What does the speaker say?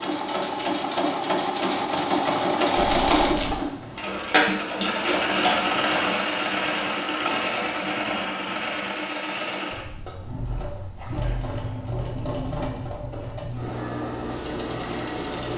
(no speech)